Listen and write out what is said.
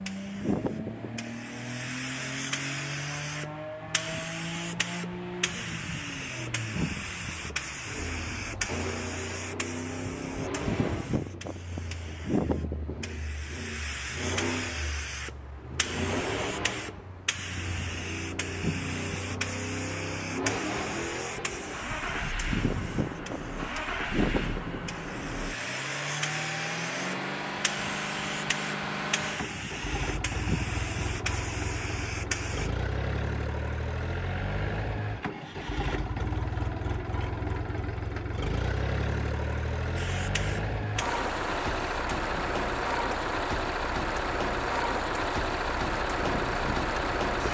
(no speech)